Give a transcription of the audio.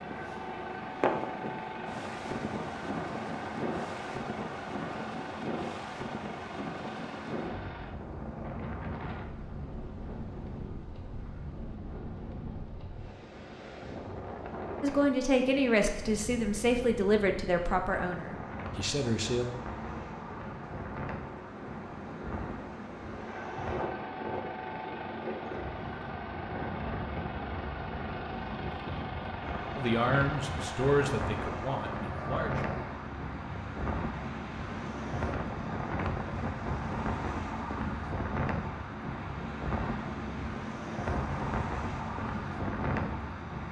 Is going to take any risk to see them safely delivered to their proper owner. You set her seal. The arms and stores that they could want larger.